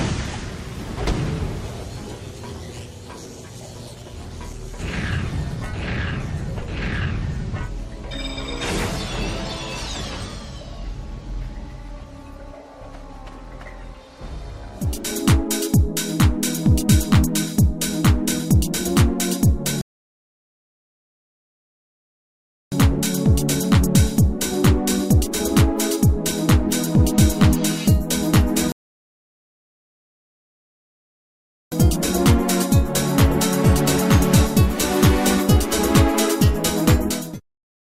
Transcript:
(no speech)